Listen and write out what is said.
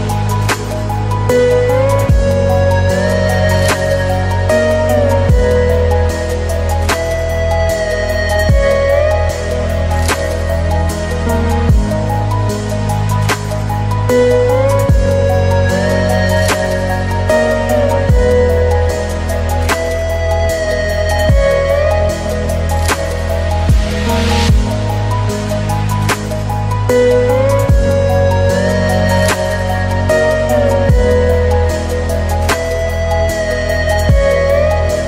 (no speech)